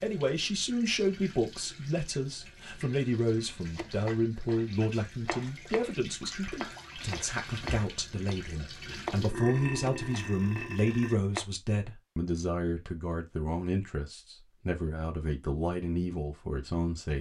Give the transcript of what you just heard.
Anyway, she soon showed me books, letters from Lady Rose, from Dalrymple, Lord Lackington. The evidence was complete. An attack of gout delayed him, and before he was out of his room, Lady Rose was dead. A desire to guard their own interests, never out of a delight in evil for its own sake.